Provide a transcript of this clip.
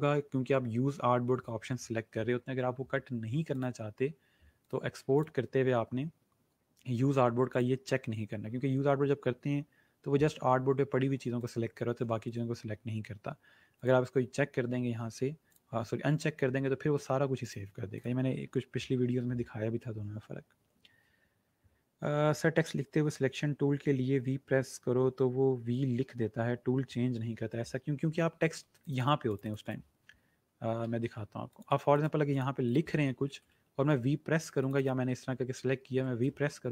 क्योंकि आप use artboard का ऑप्शन सेलेक्ट कर रहे होते हैं। अगर आप वो कट नहीं करना चाहते तो एक्सपोर्ट करते हुए आपने यूज़ आर्टबोर्ड का ये चेक नहीं करना, क्योंकि यूज़ आर्टबोर्ड जब करते हैं तो वो जस्ट आर्टबोर्ड पे पड़ी हुई चीज़ों को सिलेक्ट कर रहे होते हैं, बाकी चीज़ों को सिलेक्ट नहीं करता। अगर आप इसको चेक कर देंगे यहाँ से, सॉरी अनचेक कर देंगे, तो फिर वो सारा कुछ ही सेव कर देगा। ये मैंने कुछ पिछली वीडियोज़ में दिखाया भी था दोनों में फ़र्क। सर टेक्स्ट लिखते हुए सिलेक्शन टूल के लिए वी प्रेस करो तो वो वी लिख देता है, टूल चेंज नहीं करता। ऐसा क्यों? क्योंकि आप टेक्स्ट यहाँ पे होते हैं उस टाइम। मैं दिखाता हूँ आपको। आप फॉर एग्जांपल अगर यहाँ पे लिख रहे हैं कुछ और मैं वी प्रेस करूँगा, या मैंने इस तरह करके सिलेक्ट किया, मैं वी प्रेस